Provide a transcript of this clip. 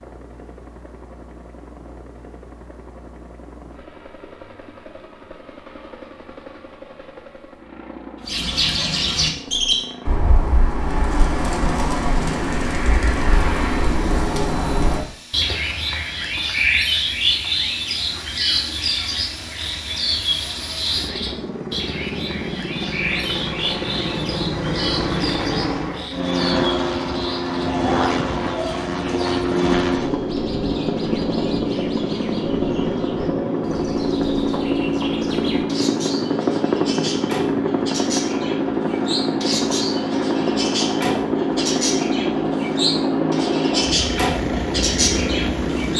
(no speech)